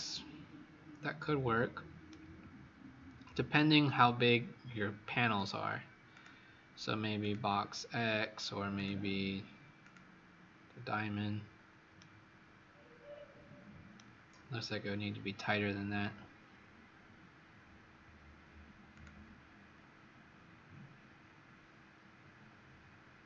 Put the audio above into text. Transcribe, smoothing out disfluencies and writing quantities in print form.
guess that could work, depending how big your panels are. So maybe box X, or maybe the diamond. Looks like it would need to be tighter than that.